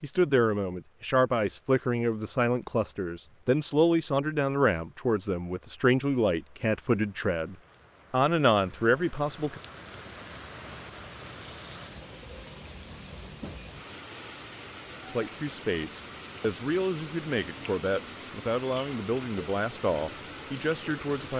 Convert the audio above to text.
He stood there a moment, his sharp eyes flickering over the silent clusters, then slowly sauntered down the ramp towards them with a strangely light, cat-footed tread. On and on, through every possible... flight through space, as real as he could make it, Corbett, without allowing the building to blast off. He gestured towards the